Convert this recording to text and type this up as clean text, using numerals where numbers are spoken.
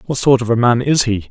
What sort of a man is he?